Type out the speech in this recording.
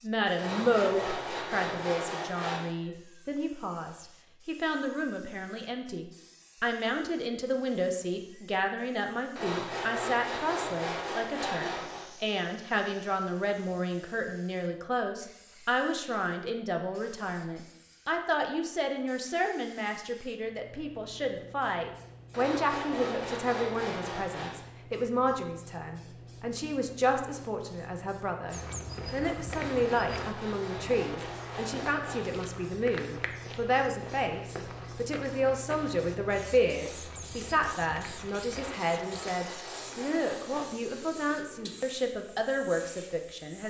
"Madam Mope!" cried the voice of John Lee. Then he paused. He found the room apparently empty. I mounted into the window seat. Gathering up my feet, I sat cross-legged like a Turk, and, having drawn the red moreen curtain nearly close, I was shrined in double retirement. "I thought you said in your sermon, Master Peter, that people shouldn't fight." When Jackie had looked at every one of his presents, it was Marjorie's turn, and she was just as fortunate as her brother. Then it was suddenly light up among the trees, and she fancied it must be the moon, for there was a face, but it was the old soldier with the red beard. He sat there, nodded his head, and said, "Look, what beautiful dancing." Authorship of other works of fiction has